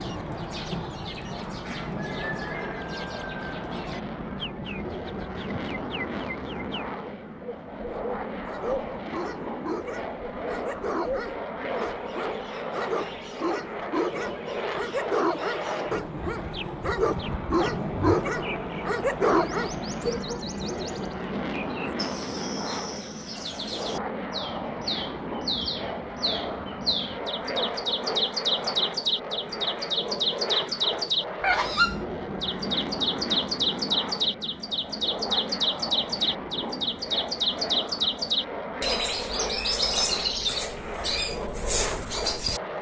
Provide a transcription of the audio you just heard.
(no speech)